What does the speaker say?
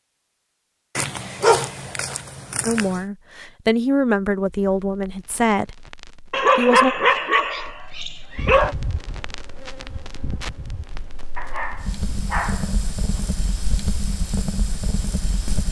No more. Then he remembered what the old woman had said. He was